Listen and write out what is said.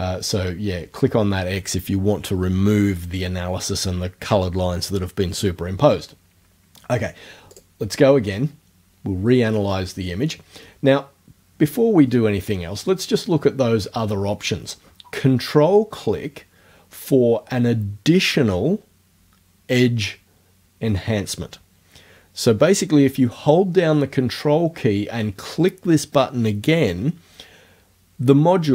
So yeah, click on that X if you want to remove the analysis and the colored lines that have been superimposed. Okay, let's go again. We'll reanalyze the image. Now, before we do anything else, let's just look at those other options. Control click for an additional edge enhancement. So basically, if you hold down the control key and click this button again, the module